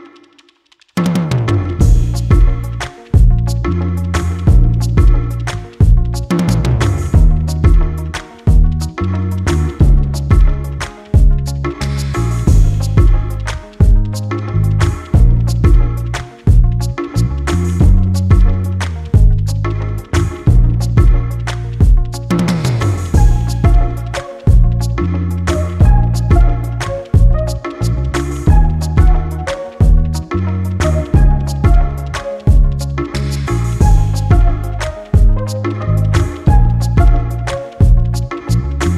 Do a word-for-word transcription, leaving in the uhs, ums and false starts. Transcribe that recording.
(no speech)